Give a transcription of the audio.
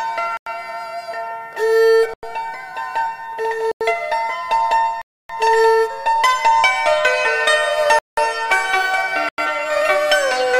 (no speech)